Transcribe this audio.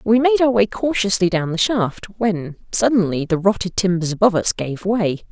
We made our way cautiously down the shaft when, suddenly, the rotted timbers above us gave way.